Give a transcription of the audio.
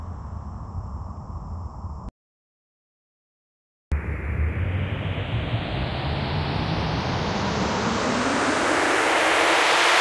(no speech)